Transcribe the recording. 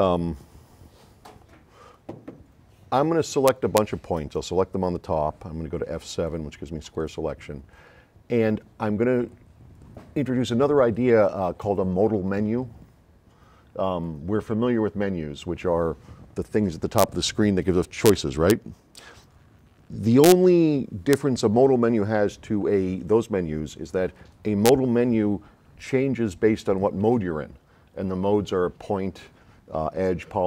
I'm going to select a bunch of points. I'll select them on the top. I'm going to go to F7, which gives me square selection. And I'm going to introduce another idea called a modal menu. We're familiar with menus, which are the things at the top of the screen that give us choices, right? The only difference a modal menu has to those menus is that a modal menu changes based on what mode you're in. And the modes are point, edge, poly,